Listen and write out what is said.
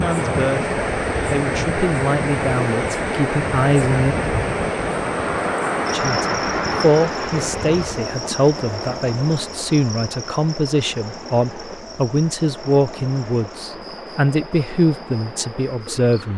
Bird. They were tripping lightly downwards, keeping eyes on it, chatting. For Miss Stacy had told them that they must soon write a composition on A Winter's Walk in the Woods, and it behooved them to be observant.